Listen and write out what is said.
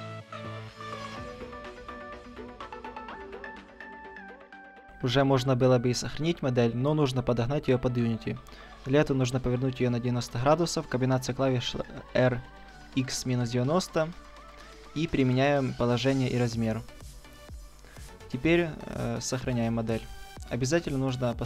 Уже можно было бы и сохранить модель, но нужно подогнать ее под Unity. Для этого нужно повернуть ее на 90 градусов, комбинация клавиш RX-90 и применяем положение и размер. Теперь сохраняем модель. Обязательно нужно